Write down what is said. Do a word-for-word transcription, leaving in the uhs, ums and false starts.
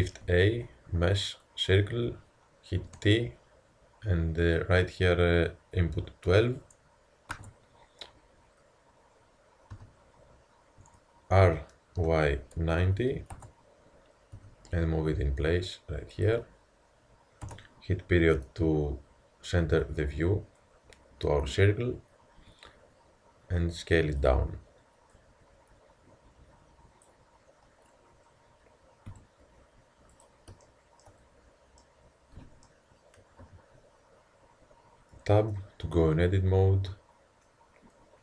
Shift A, mesh circle, hit T, and uh, right here uh, input twelve, R Y ninety, and move it in place right here. Hit period to center the view to our circle and scale it down. Tab to go in edit mode.